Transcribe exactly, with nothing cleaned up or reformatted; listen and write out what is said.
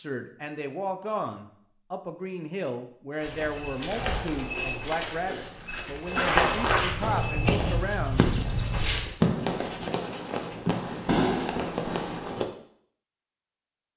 and they walked on, up a green hill, where there were multitudes of black rabbits. But when they had reached the top and looked around,